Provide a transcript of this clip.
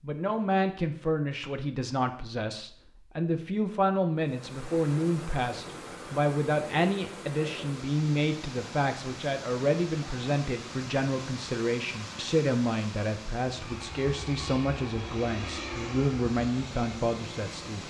But no man can furnish what he does not possess, and the few final minutes before noon passed by without any addition being made to the facts which had already been presented for general consideration. The state of mind that had passed with scarcely so much as a glance revealed where my newfound father sat asleep.